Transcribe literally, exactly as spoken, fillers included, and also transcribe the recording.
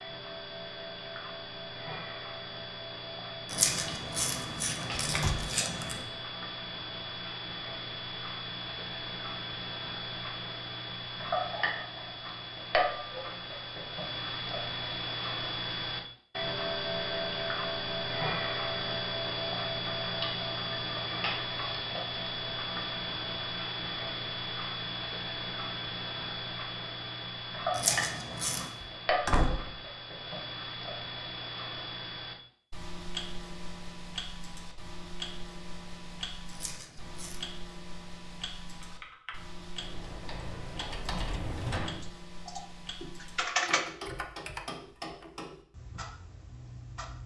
(no speech)